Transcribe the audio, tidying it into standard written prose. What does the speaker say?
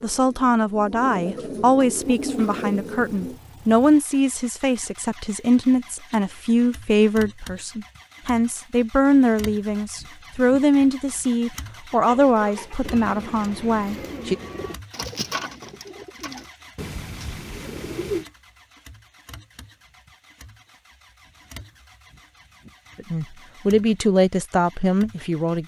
The Sultan of Wadai always speaks from behind a curtain. No one sees his face except his intimates and a few favored persons. Hence, they burn their leavings, throw them into the sea, or otherwise put them out of harm's way. Would it be too late to stop him if he wrote